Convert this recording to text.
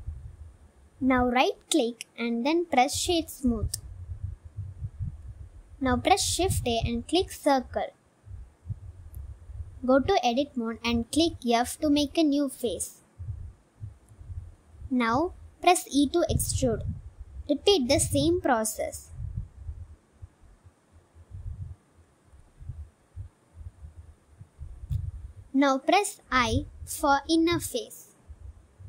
Now right click and then press Shade Smooth. Now press Shift A and click Circle. Go to Edit Mode and click F to make a new face. Now press E to extrude. Repeat the same process. Now press I for inner face.